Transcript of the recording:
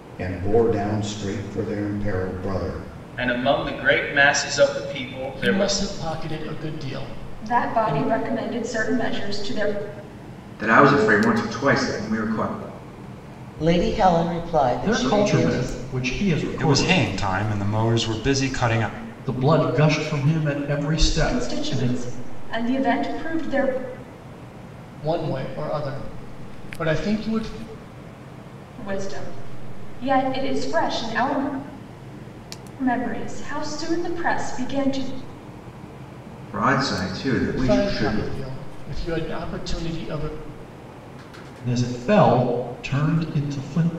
and bore down straight for their imperiled brother. And among the great masses of the people, there must have pocketed a good deal. That body recommended certain measures to their... That I was afraid once or twice that when we were caught. Lady Helen replied that their culture myth, which he has recorded. It was haying time, and the mowers were busy cutting up. The blood gushed from him at every step. Constituents, and the event proved their... one way or other. But I think you would... wisdom. Yet it is fresh in our memories how soon the press began to... For I'd say, too, that we should... If you had an opportunity of it... And as it fell, turned into flint